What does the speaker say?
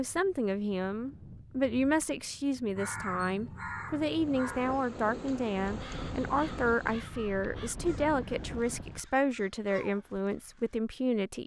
something of him, but you must excuse me this time, for the evenings now are dark and damp, and Arthur, I fear, is too delicate to risk exposure to their influence with impunity.